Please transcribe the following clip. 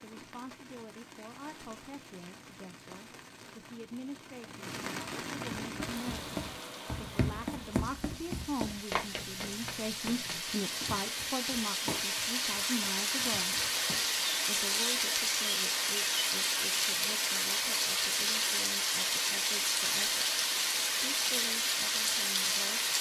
The responsibility for our co-cashier, therefore, is the administration of the lack of democracy at home weakens the administration in its fight for democracy 3,000 miles ago. With the words of the slave, it's the work of the influence of the efforts to effort. These beliefs everything both